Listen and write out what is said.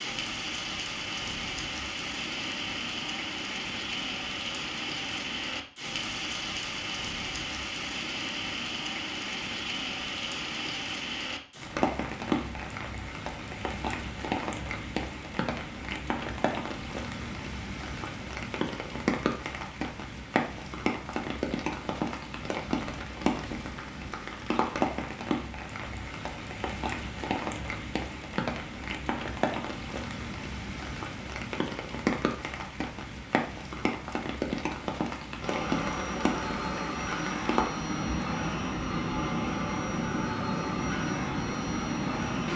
(no speech)